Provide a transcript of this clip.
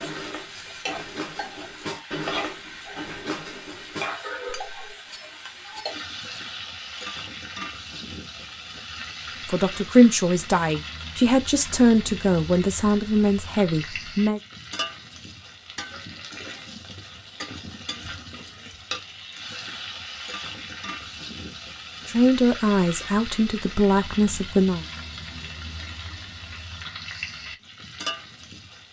For Dr. Grimshaw is dying. She had just turned to go when the sound of a man's heavy, trained her eyes out into the blackness of the night.